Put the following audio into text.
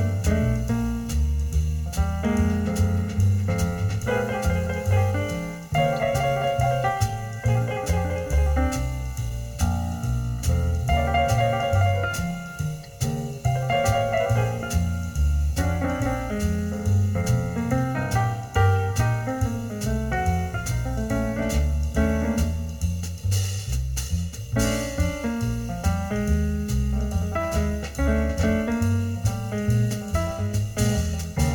(no speech)